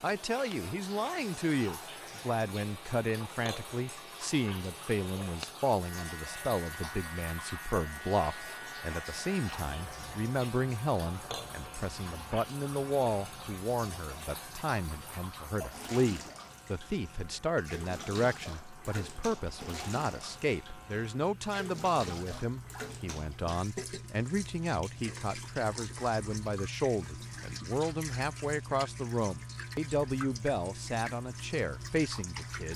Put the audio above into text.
I tell you, he's lying to you, Gladwin cut in frantically, seeing that Phelan was falling under the spell of the big man's superb bluff, and at the same time remembering Helen and pressing the button in the wall to warn her that the time had come for her to flee. The thief had started in that direction, but his purpose was not escape. There's no time to bother with him, he went on, and reaching out, he caught Travers Gladwin by the shoulder and whirled him halfway across the room. A.W. Bell sat on a chair facing the kid